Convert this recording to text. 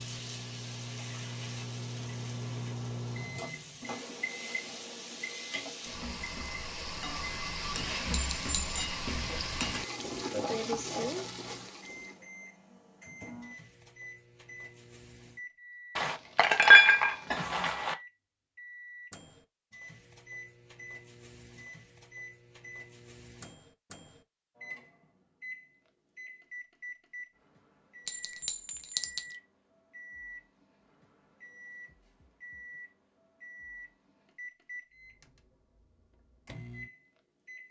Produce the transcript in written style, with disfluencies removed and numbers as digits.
Let me see.